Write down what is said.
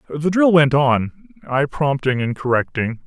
The drill went on, I prompting and correcting,